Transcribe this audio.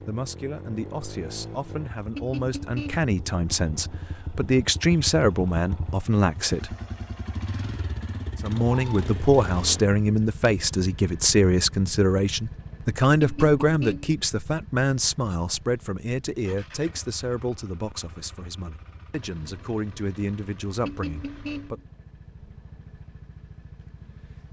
The muscular and the osseous often have an almost uncanny time sense, but the extreme cerebral man often lacks it. Some morning, with the poorhouse staring him in the face, does he give it serious consideration. The kind of program that keeps the fat man's smile spread from ear to ear takes the cerebral to the box office for his money. Religions according to the individual's upbringing, but